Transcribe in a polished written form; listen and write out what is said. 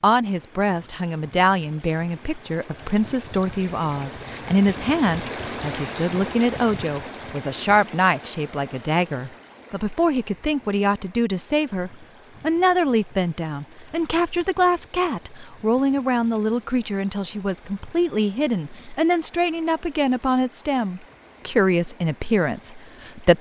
On his breast hung a medallion bearing a picture of Princess Dorothy of Oz, and in his hand, as he stood looking at Ojo, was a sharp knife shaped like a dagger. But before he could think what he ought to do to save her, another leaf bent down and captured the Glass Cat, rolling around the little creature until she was completely hidden, and then straightening up again upon its stem. Curious in appearance, the